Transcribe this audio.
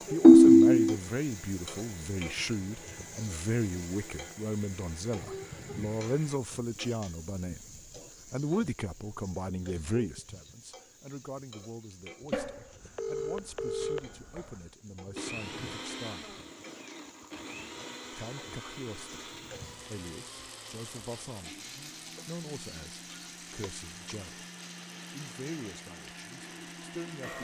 He also married a very beautiful, very shrewd, and very wicked Roman donzella, Lorenzo Feliciano by name. And the worthy couple, combining their various talents and regarding the world as their oyster, at once proceeded to open it in the most scientific style. Count Cagliostro, alias Joseph Balsamo, known also as Cursed Joe, in various directions, stirring up